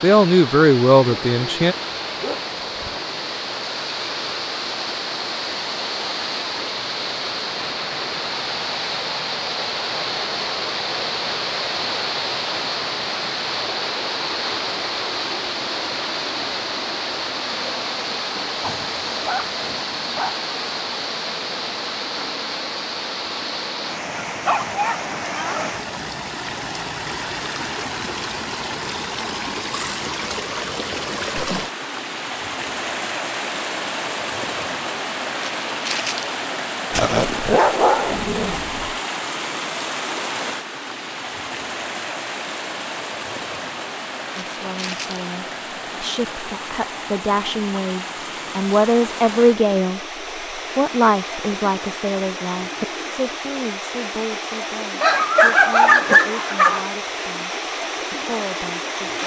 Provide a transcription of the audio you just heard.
They all knew very well that the enchant... swelling sail, ship that cuts the dashing waves and weathers every gale. What life is like a sailor's life? So free, so bold, so brave, to its needs the ocean's wide expanse, the coral beds so